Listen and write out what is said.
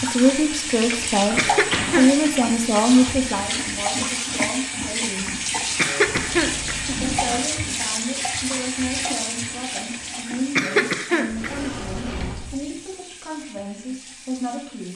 Terrific Strokes tell Taylor sang a song which was like a voice of a strong violin. The violin sounded, there was no challenge button, and no bass, and no control, and even for such conferences was not a key.